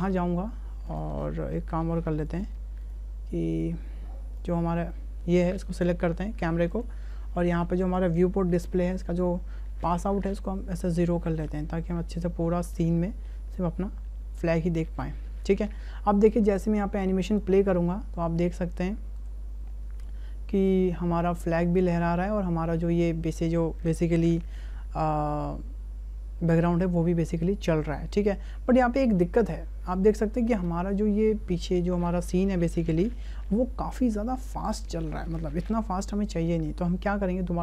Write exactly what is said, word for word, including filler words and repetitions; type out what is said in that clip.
यहाँ जाऊँगा और एक काम और कर लेते हैं कि जो हमारा ये है इसको सिलेक्ट करते हैं कैमरे को, और यहाँ पे जो हमारा व्यू पोर्ट डिस्प्ले है इसका जो पास आउट है इसको हम ऐसे ज़ीरो कर लेते हैं ताकि हम अच्छे से पूरा सीन में सिर्फ अपना फ्लैग ही देख पाएँ। ठीक है, अब देखिए जैसे मैं यहाँ पे एनिमेशन प्ले करूँगा तो आप देख सकते हैं कि हमारा फ्लैग भी लहरा रहा है और हमारा जो ये बेसिक जो बेसिकली बैकग्राउंड है वो भी बेसिकली चल रहा है। ठीक है, बट यहाँ पे एक दिक्कत है, आप देख सकते हैं कि हमारा जो ये पीछे जो हमारा सीन है बेसिकली वो काफ़ी ज़्यादा फास्ट चल रहा है, मतलब इतना फास्ट हमें चाहिए नहीं। तो हम क्या करेंगे, दोबारा